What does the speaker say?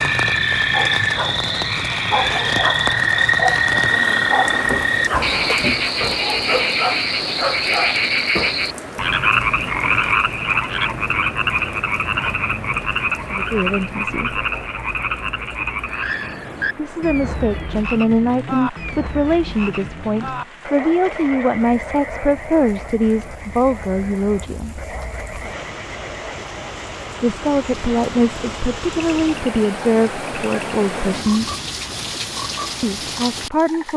This is a mistake, gentlemen, and I can, with relation to this point, reveal to you what my sex prefers to these vulgar eulogiums. This delicate politeness is particularly to be observed toward old persons. Ask pardon for